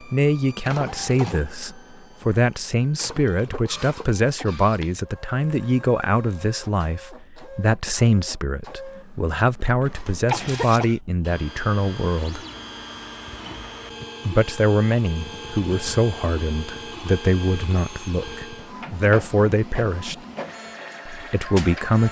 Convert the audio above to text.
Nay, ye cannot say this, for that same Spirit which doth possess your bodies at the time that ye go out of this life, that same Spirit will have power to possess your body in that eternal world. But there were many who were so hardened that they would not look. Therefore they perished. It will become a